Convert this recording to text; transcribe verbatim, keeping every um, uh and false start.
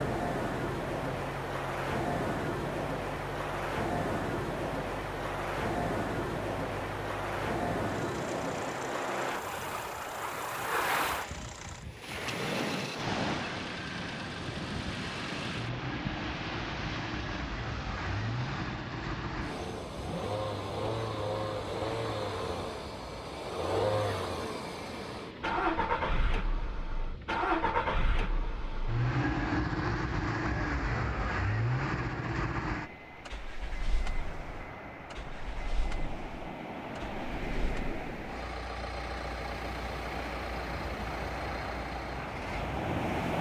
(no speech)